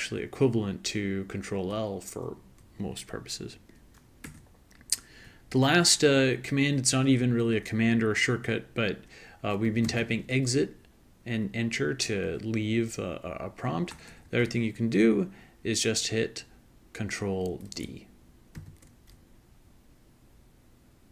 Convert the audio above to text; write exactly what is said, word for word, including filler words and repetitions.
actually equivalent to Control L for most purposes. The last uh, command, it's not even really a command or a shortcut, but uh, we've been typing exit and enter to leave a, a prompt. The other thing you can do is just hit Control D.